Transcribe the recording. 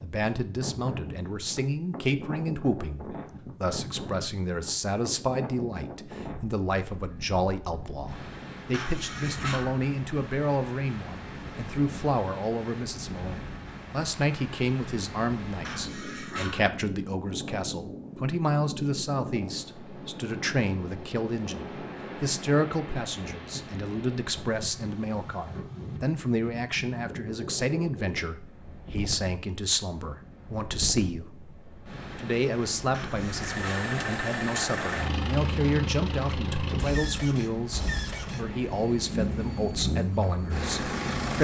The band had dismounted and were singing, capering, and whooping, thus expressing their satisfied delight in the life of a jolly outlaw. They pitched Mr. Maloney into a barrel of rainwater and threw flour all over Mrs. Maloney. Last night he came with his armed knights and captured the ogre's castle. 20 miles to the southeast stood a train with a killed engine, hysterical passengers, and a looted express and mail car. Then from the reaction after his exciting adventure he sank into slumber. Want to see you. Today I was slapped by Mrs. Maloney and had no supper. The mail carrier jumped out and took the bridles from the mules, where he always fed them oats at Ballinger's.